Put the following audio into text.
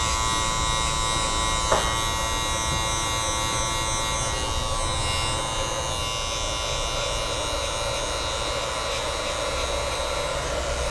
(no speech)